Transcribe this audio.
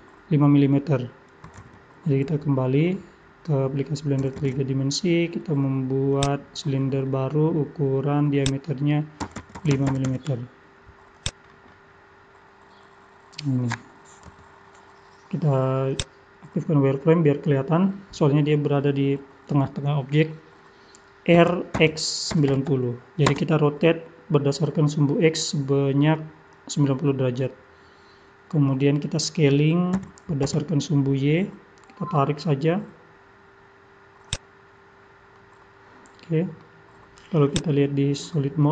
mm. Jadi kita kembali ke aplikasi Blender 3 dimensi, kita membuat silinder baru, ukuran diameternya 5 mm. Ini kita aktifkan wireframe biar kelihatan, soalnya dia berada di tengah-tengah objek RX90. Jadi kita rotate berdasarkan sumbu X sebanyak 90 derajat. Kemudian kita scaling berdasarkan sumbu Y, kita tarik saja. Oke. Kalau kita lihat di solid mode